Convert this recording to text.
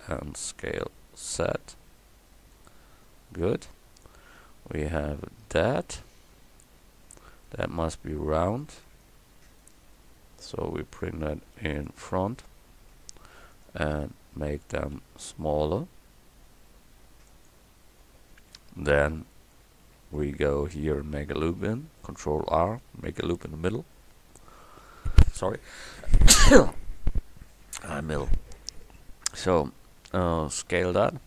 and scale set. Good. We have that. That must be round. So we bring that in front and make them smaller. Then we go here and make a loop in. Control R, make a loop in the middle. Sorry. I'm ill. So scale that.